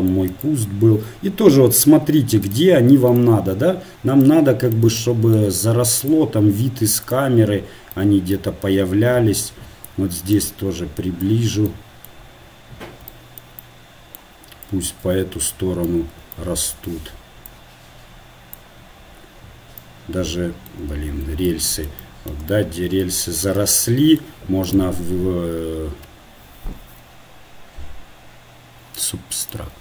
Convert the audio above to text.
мой куст был. И тоже вот смотрите, где они вам надо, да. Нам надо как бы, чтобы заросло, там вид из камеры, они где-то появлялись. Вот здесь тоже приближу. Пусть по эту сторону растут. Даже, блин, рельсы. Вот, да, где рельсы заросли, можно в субстракт